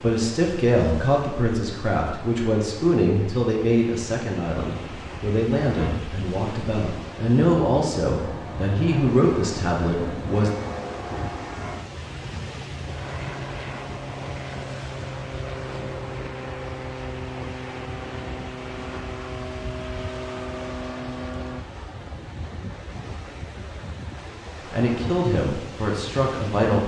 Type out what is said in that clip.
But a stiff gale caught the prince's craft, which went spooning till they made a second island, where they landed and walked about. And know also that he who wrote this tablet was and it killed him, for it struck a vital